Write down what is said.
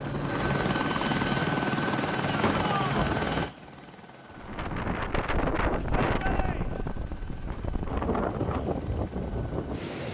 (no speech)